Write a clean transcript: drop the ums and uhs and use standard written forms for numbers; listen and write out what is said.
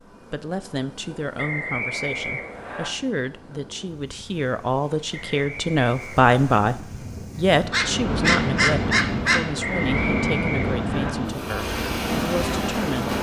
but left them to their own conversation, assured that she would hear all that she cared to know by and by. Yet she was not neglected, for Miss Rennie had taken a great fancy to her, and was determined